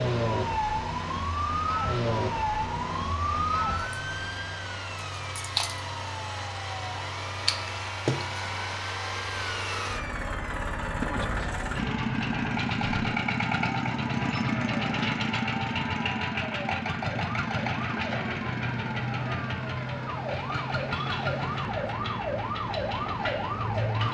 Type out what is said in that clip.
(no speech)